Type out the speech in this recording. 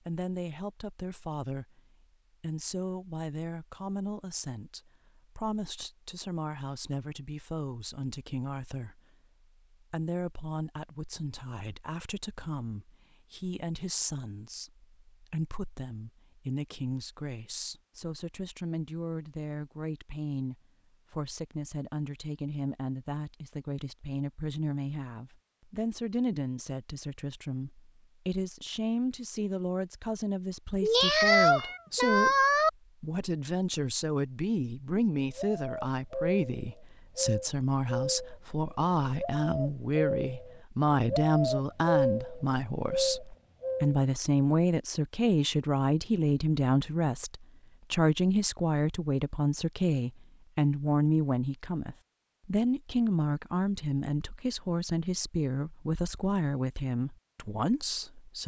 and then they helped up their father, and so by their communal assent promised to Sir Marhaus never to be foes unto King Arthur. And thereupon at Whitsuntide after to come, he and his sons, and put them in the king's grace. So Sir Tristram endured there great pain, for sickness had undertaken him, and that is the greatest pain a prisoner may have. Then Sir Dinadan said to Sir Tristram, "It is shame to see the lord's cousin of this place defoiled." "Sir, what adventure so it be, bring me thither, I pray thee," said Sir Marhaus, "for I am weary, my damsel and my horse." And by the same way that Sir Kay should ride, he laid him down to rest, charging his squire to wait upon Sir Kay, and warn me when he cometh. Then King Mark armed him, and took his horse and his spear, with a squire with him. "'T once," said